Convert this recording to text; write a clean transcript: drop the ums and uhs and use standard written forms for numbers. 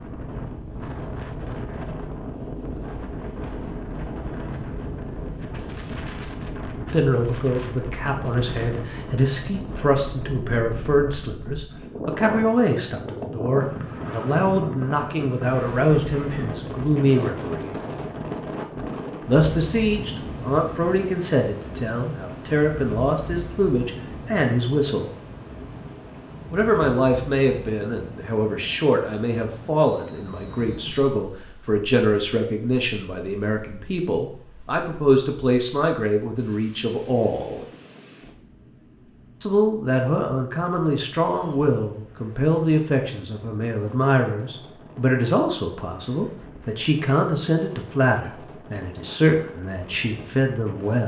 Dinner overcoat with a cap on his head and his feet thrust into a pair of furred slippers, a cabriolet stopped at the door, and a loud knocking without aroused him from his gloomy reverie. Thus besieged, Aunt Frody consented to tell how Terrapin lost his plumage and his whistle. Whatever my life may have been, and however short I may have fallen in my great struggle for a generous recognition by the American people, I propose to place my grave within reach of all. It's possible that her uncommonly strong will compelled the affections of her male admirers, but it is also possible that she condescended to flatter, and it is certain that she fed them well.